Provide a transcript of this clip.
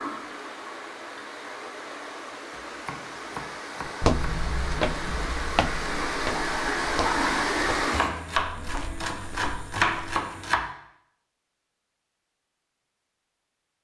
(no speech)